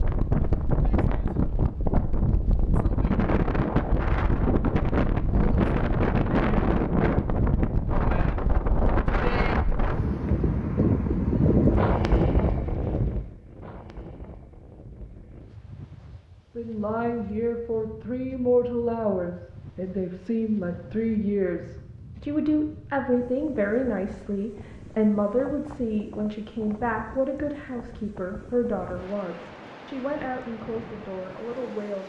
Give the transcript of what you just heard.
Been lying here for 3 mortal hours, and they've seemed like 3 years. She would do everything very nicely, and Mother would see when she came back what a good housekeeper her daughter was. She went out and closed the door. A little wail